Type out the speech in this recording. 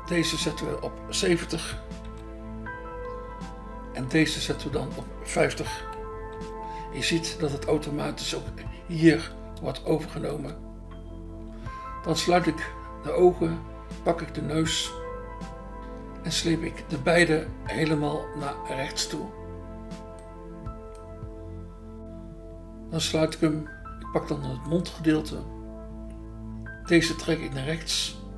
Deze zetten we op 70. En deze zetten we dan op 50. Je ziet dat het automatisch ook hier wordt overgenomen. Dan sluit ik de ogen, pak ik de neus en sleep ik de beide helemaal naar rechts toe. Dan sluit ik hem, ik pak dan het mondgedeelte. Deze trek ik naar rechts